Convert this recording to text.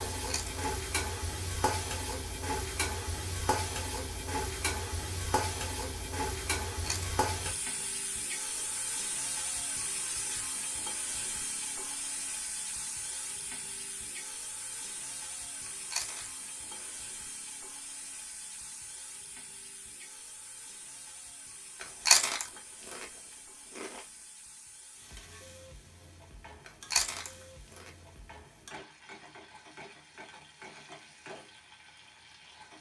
(no speech)